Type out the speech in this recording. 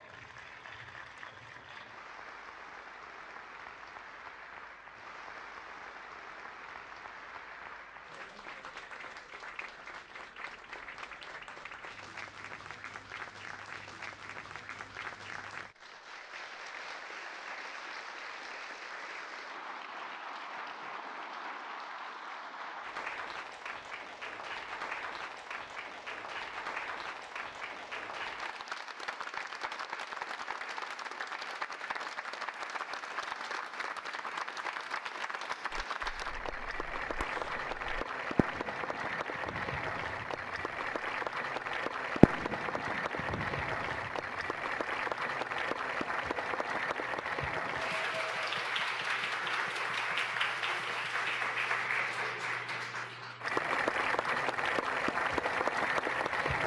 (no speech)